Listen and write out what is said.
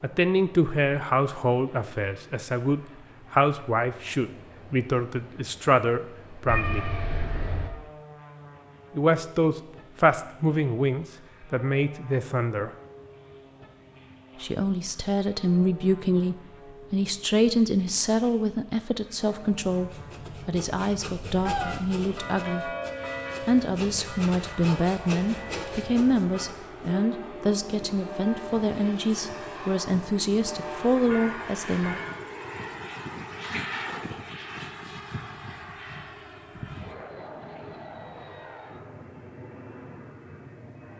attending to her household affairs as a good housewife should, retorted Strutter promptly. It was those fast-moving wings that made the thunder. She only stared at him rebukingly, and he straightened in his saddle with an effort at self-control, but his eyes got darker and he looked ugly. And others who might have been bad men became members and, thus getting a vent for their energies, were as enthusiastic for the law as they might.